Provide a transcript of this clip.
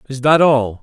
Is that all?